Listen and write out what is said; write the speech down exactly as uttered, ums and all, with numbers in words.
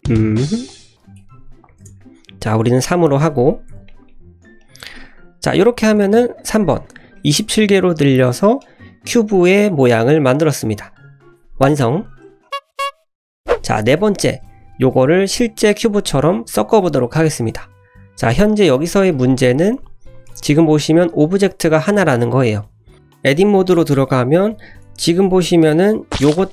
음. 자, 우리는 삼으로 하고, 자, 이렇게 하면은 삼 번 이십칠 개로 늘려서 큐브의 모양을 만들었습니다. 완성. 자, 네 번째, 요거를 실제 큐브처럼 섞어 보도록 하겠습니다. 자, 현재 여기서의 문제는 지금 보시면 오브젝트가 하나라는 거예요. 에딧 모드로 들어가면 지금 보시면은 요것